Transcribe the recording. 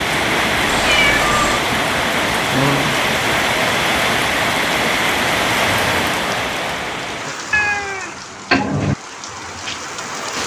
(no speech)